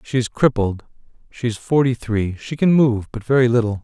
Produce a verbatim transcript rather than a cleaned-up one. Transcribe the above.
She's crippled. She's forty-three. She can move, but very little.